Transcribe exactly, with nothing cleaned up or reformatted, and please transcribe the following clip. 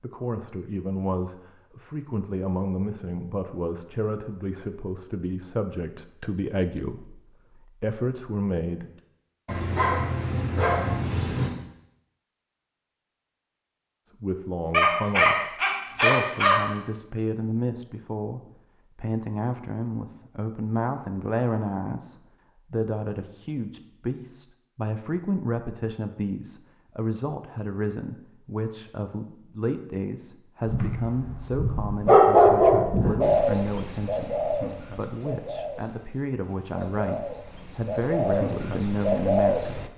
The chorister even was frequently among the missing, but was charitably supposed to be subject to the ague. Efforts were made with long funnels. Scarcely had he disappeared in the mist before, panting after him with open mouth and glaring eyes, there darted a huge beast. By a frequent repetition of these, a result had arisen, which of late days has become so common as to attract little or no attention, but which, at the period of which I write, had very rarely been known in America.